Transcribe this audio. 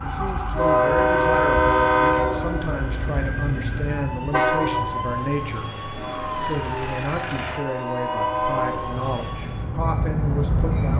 It seems to me very desirable that we should sometimes try to understand the limitations of our nature, so that we may not be carried away by the pride of knowledge. The coffin was put down